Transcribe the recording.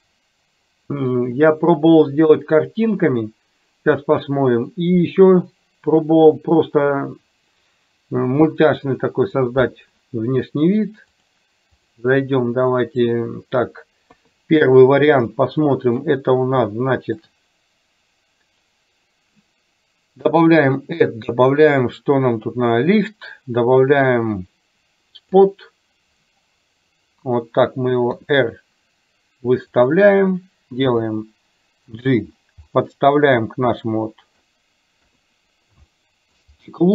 Я пробовал сделать картинками. Сейчас посмотрим. И еще пробовал просто мультяшный такой создать внешний вид. Зайдем, давайте так. Первый вариант посмотрим. Это у нас, значит, добавляем add, добавляем, что нам тут надо, лифт, добавляем spot. Вот так мы его R выставляем, делаем G, подставляем к нашему вот стеклу.